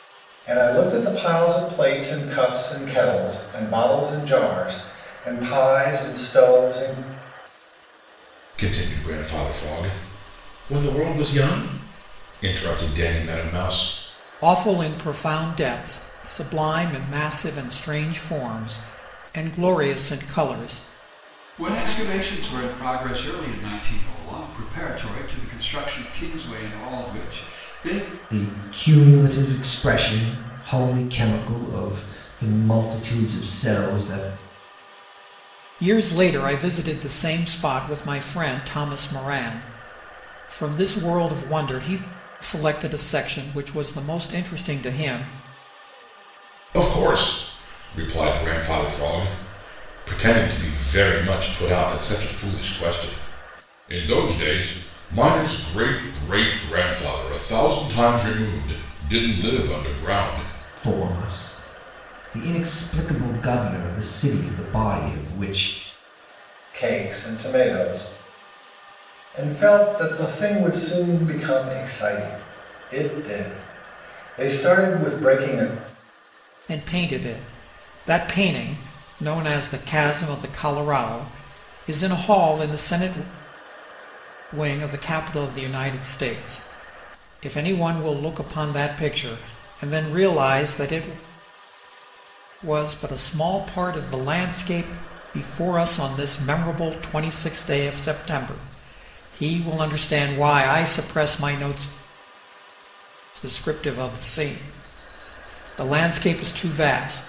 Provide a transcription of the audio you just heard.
And I looked at the piles of plates and cups and kettles and bottles and jars and pies and stoves and... Continued Grandfather Frog. When the world was young, interrupted Danny Meadow Mouse. Awful in profound depths, sublime and massive and strange forms, and glorious in colors. When excavations were in progress early in 1901, preparatory to the construction of Kingsway and Aldwych, the cumulative expression, wholly chemical, of the multitudes of cells that... Years later, I visited the same spot with my friend Thomas Moran. From this world of wonder, he selected a section which was the most interesting to him. Of course, replied Grandfather Frog, pretending to be very much put out at such a foolish question. In those days, Miner's great-great-grandfather, 1,000 times removed, didn't live underground. Formless, the inexplicable governor of a city, the body of which... cakes and tomatoes, and felt that the thing would soon become exciting. It did. They started with breaking it. And painted it. That painting, known as the Chasm of the Colorado, is in a hall in the Senate wing of the Capitol of the United States. If anyone will look upon that picture and then realize that it was but a small part of the landscape before us on this memorable 26th day of September, he will understand why I suppress my notes descriptive of the scene. The landscape is too vast,